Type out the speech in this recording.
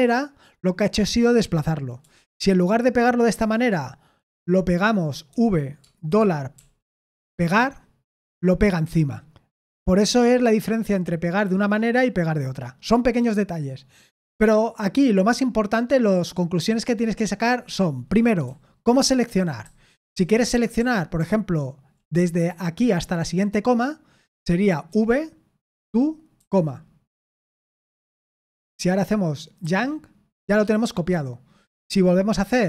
lo que ha hecho ha sido desplazarlo. Si en lugar de pegarlo de esta manera lo pegamos $, pegar, lo pega encima. Por eso es la diferencia entre pegar de una manera y pegar de otra. Son pequeños detalles. Pero aquí lo más importante, las conclusiones que tienes que sacar son, primero, cómo seleccionar. Si quieres seleccionar, por ejemplo, desde aquí hasta la siguiente coma, sería V, tu, coma. Si ahora hacemos Yang, ya lo tenemos copiado. Si volvemos a hacer